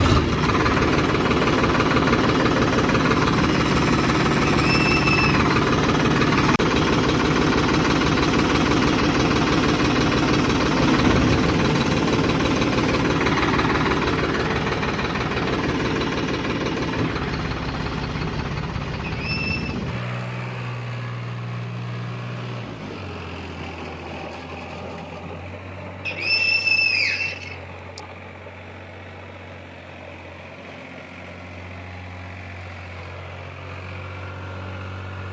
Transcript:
(no speech)